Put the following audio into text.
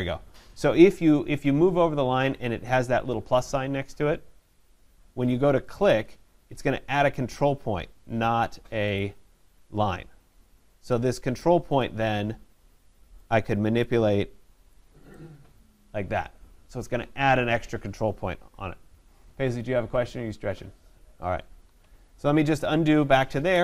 we go. So if you move over the line and it has that little plus sign next to it, when you go to click, it's going to add a control point, not a line. So this control point then I could manipulate like that. So it's going to add an extra control point on it. Paisley, do you have a question or are you stretching? All right. So let me just undo back to there.